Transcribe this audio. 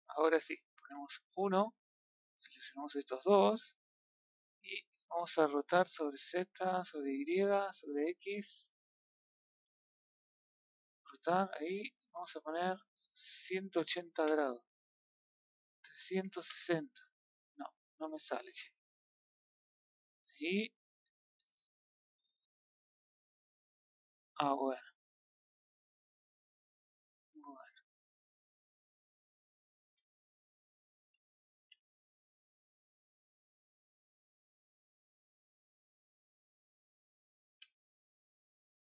Ahora sí, ponemos 1, seleccionamos estos dos y vamos a rotar sobre Z, sobre Y, sobre X. Rotar ahí, vamos a poner 180 grados. 360. No me sale. Ahí. Bueno.